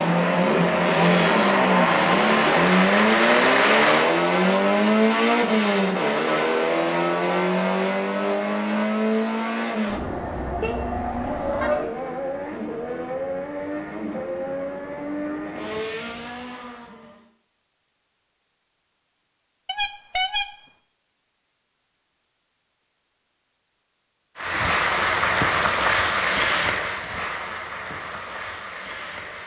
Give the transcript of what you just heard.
(no speech)